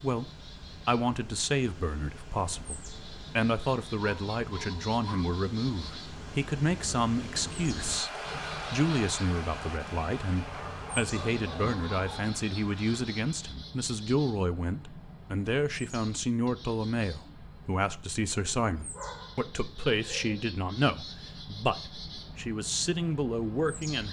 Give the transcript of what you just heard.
Well, I wanted to save Bernard if possible, and I thought if the red light which had drawn him were removed, he could make some excuse. Julius knew about the red light, and as he hated Bernard, I fancied he would use it against him. Mrs. Gilroy went, and there she found Signor Tolomeo, who asked to see Sir Simon. What took place she did not know, but she was sitting below working and